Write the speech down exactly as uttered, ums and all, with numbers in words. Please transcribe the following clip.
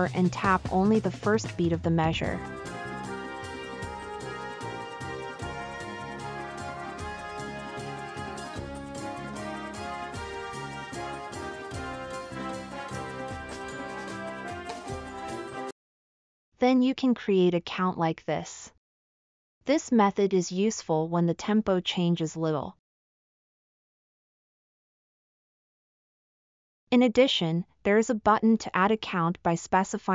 and tap only the first beat of the measure. Then you can create a count like this. This method is useful when the tempo changes little. In addition, there is a button to add a count by specifying